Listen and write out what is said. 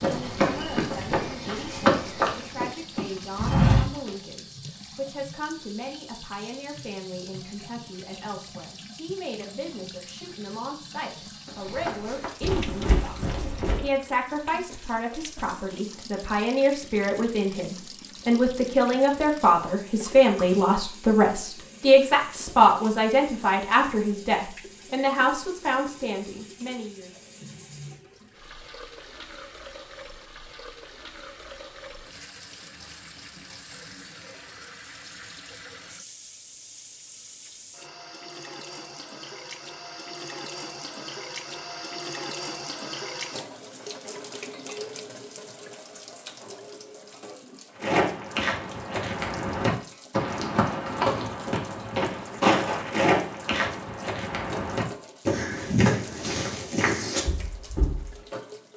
In Canada, 1786, the tragic day dawned upon the Lincolns, which has come to many a pioneer family in Kentucky and elsewhere. He made a business of shooting 'em on sight, a regular Injun jock. He had sacrificed part of his property to the pioneer spirit within him, and with the killing of their father, his family lost the rest. The exact spot was identified after his death, and the house was found standing many years later.